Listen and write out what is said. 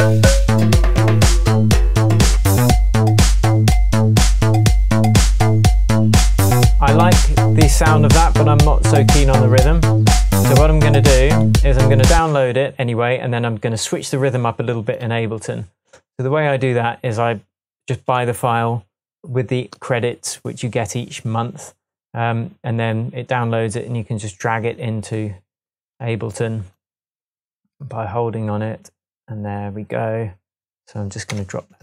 I like the sound of that, but I'm not so keen on the rhythm. So what I'm going to do is I'm going to download it anyway, and then I'm going to switch the rhythm up a little bit in Ableton. So the way I do that is I just buy the file with the credits, which you get each month, and then it downloads it, and you can just drag it into Ableton by holding on it, and there we go. So I'm just going to drop that